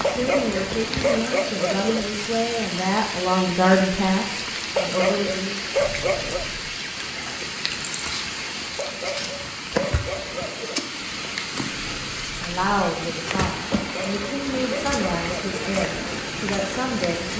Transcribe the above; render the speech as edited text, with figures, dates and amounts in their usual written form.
Here we are taking you to the Dummy this way and that along the garden path and over the green. Loud with the song, and the king made sunrise his prayer, so that someday